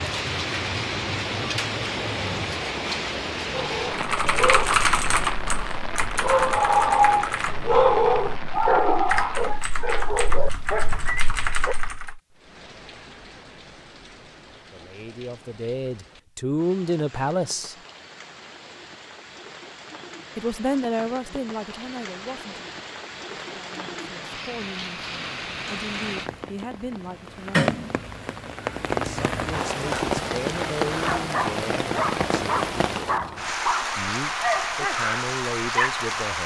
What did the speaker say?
Lady of the Dead, tombed in a palace. It was then that I rushed in like a tornado, wasn't it? And indeed, he had been like a tornado. Mute the camel labors with their